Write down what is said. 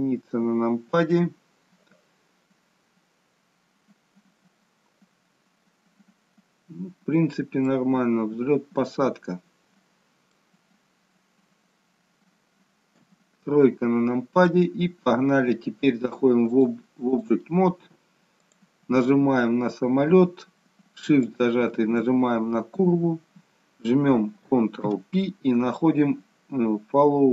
на нампаде. В принципе нормально. Взлет-посадка. 3 на нампаде. И погнали. Теперь заходим в Object Mode. Нажимаем на самолет. Shift зажатый. Нажимаем на курву. Жмем Ctrl-P и находим Follow